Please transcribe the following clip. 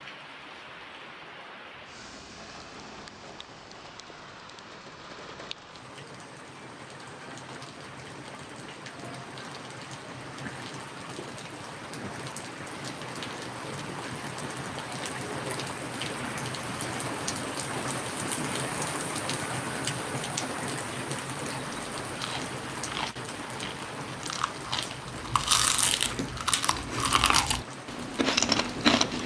(no speech)